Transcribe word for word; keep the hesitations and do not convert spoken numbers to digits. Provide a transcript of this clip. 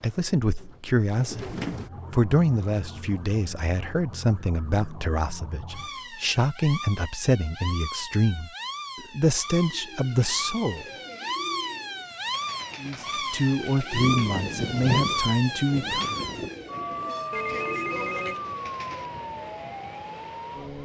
I listened with curiosity, for during the last few days I had heard something about Tarasevich, shocking and upsetting in the extreme. The stench of the soul. These two or three months it may have time to recover.